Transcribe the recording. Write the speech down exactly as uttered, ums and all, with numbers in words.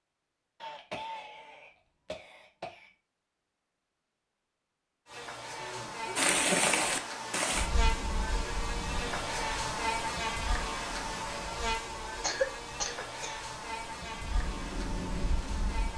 (no speech)